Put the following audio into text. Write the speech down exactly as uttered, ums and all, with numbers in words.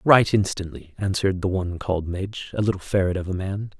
"Right instantly," answered the one called Midge, a little ferret of a man.